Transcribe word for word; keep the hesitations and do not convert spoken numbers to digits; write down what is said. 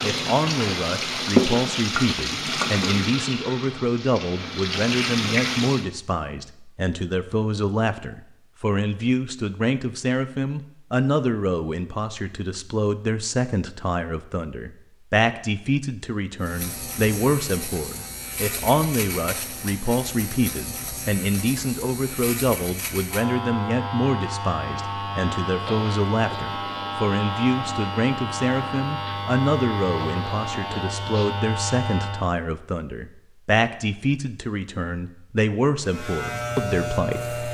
If Onway Rush, repulse repeated, and indecent overthrow doubled would render them yet more despised, and to their foes a laughter. For in view stood rank of seraphim, another row in posture to explode their second tire of thunder. Back defeated to return, they worse abhorred. If on they rushed, repulse repeated, and indecent overthrow doubled would render them yet more despised, and to their foes a laughter. For in view stood rank of seraphim, another row in posture to explode their second tire of thunder. Back defeated to return, they worse abhorred their plight.